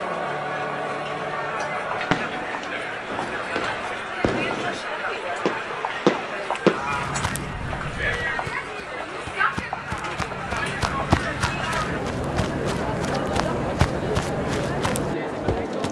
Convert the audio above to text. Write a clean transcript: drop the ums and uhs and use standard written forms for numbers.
(no speech)